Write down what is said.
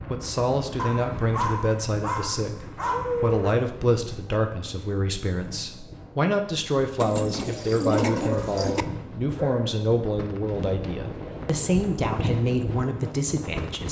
What solace do they not bring to the bedside of the sick? What a light of bliss to the darkness of weary spirits! Why not destroy flowers if thereby we can evolve new forms ennobling the world idea? The same doubt had made one of the disadvantages